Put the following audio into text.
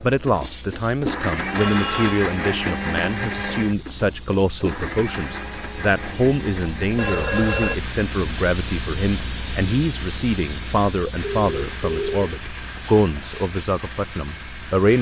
But at last, the time has come when the material ambition of man has assumed such colossal proportions that home is in danger of losing its center of gravity for him, and he is receding farther and farther from its orbit. Cones of Visakhapatnam, a rain